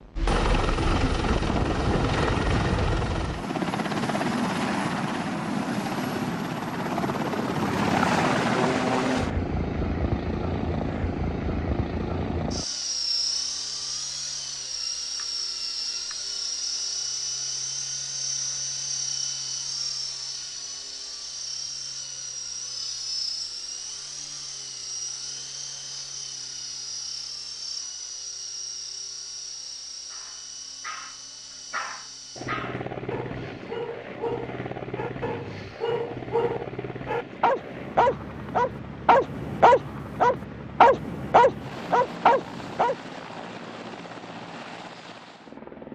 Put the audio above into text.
(no speech)